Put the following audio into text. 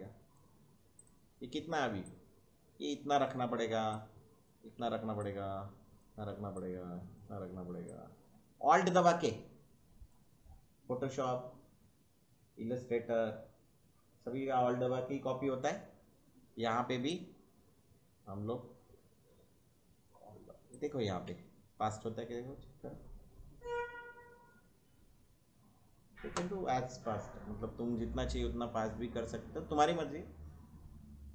ये कितना है अभी, ये इतना रखना पड़ेगा, इतना रखना पड़ेगा, इतना रखना पड़ेगा, इतना रखना पड़ेगा। ऑल्ट दबा के फोटोशॉप, इलस्ट्रेटर सभी का ऑल्ट दबा के कॉपी होता है। यहाँ पे भी हम लोग देखो यहाँ पे फास्ट होता है कि देखो चेक करो, तो एज फास्ट मतलब तुम जितना चाहिए उतना फास्ट भी कर सकते हो, तुम्हारी मर्जी।